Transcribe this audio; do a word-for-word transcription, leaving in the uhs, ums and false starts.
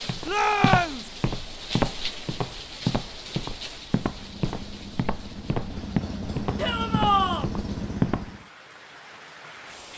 Closed! Kill them all!